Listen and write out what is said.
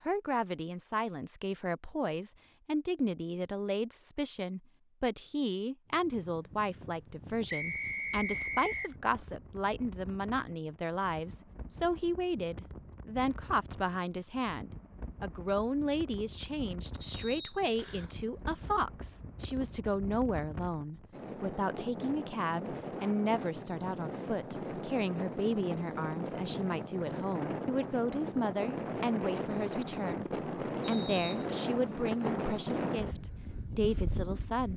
Her gravity and silence gave her a poise and dignity that allayed suspicion, but he and his old wife liked diversion, and a spice of gossip lightened the monotony of their lives. So he waited, then coughed behind his hand. A grown lady is changed straightway into a fox. She was to go nowhere alone, without taking a cab, and never start out on foot, carrying her baby in her arms as she might do at home. He would go to his mother and wait for her return, and there she would bring her precious gift, David's little son.